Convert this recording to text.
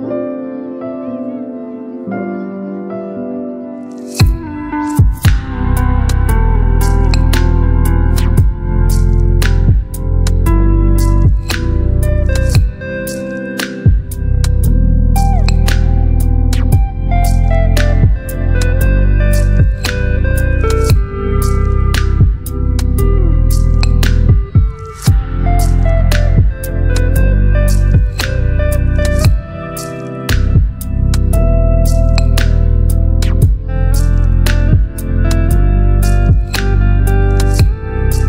(no speech)